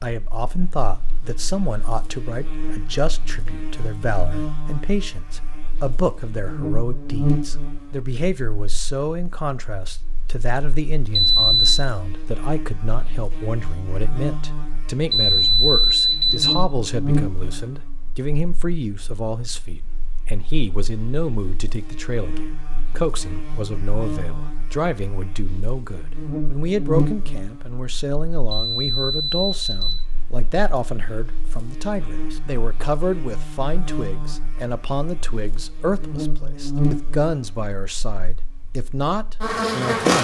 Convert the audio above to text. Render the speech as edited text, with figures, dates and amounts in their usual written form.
I have often thought that someone ought to write a just tribute to their valor and patience, a book of their heroic deeds. Their behavior was so in contrast to that of the Indians on the Sound that I could not help wondering what it meant. To make matters worse, his hobbles had become loosened, giving him free use of all his feet, and he was in no mood to take the trail again. Coaxing was of no avail. Driving would do no good. When we had broken camp and were sailing along, we heard a dull sound, like that often heard from the tide ribs. They were covered with fine twigs, and upon the twigs earth was placed, with guns by our side. If not,